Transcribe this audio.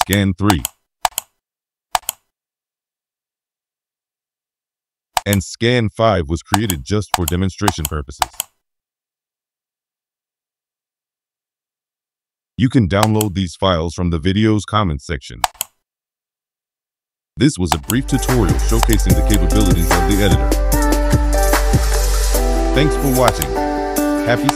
Scan 3. And Scan 5 was created just for demonstration purposes. You can download these files from the video's comments section. This was a brief tutorial showcasing the capabilities of the editor. Thanks for watching. Happy